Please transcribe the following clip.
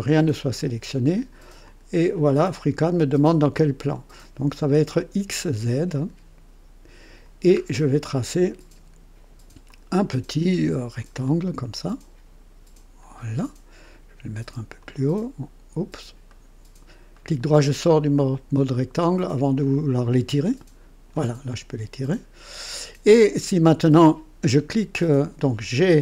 rien ne soit sélectionné. Et voilà, FreeCAD me demande dans quel plan. Donc ça va être XZ. Et je vais tracer un petit rectangle comme ça. Voilà. Je vais le mettre un peu plus haut. Oups. Clic droit, je sors du mode rectangle avant de vouloir l'étirer. Voilà, là je peux l'étirer. Et si maintenant je clique, donc j'ai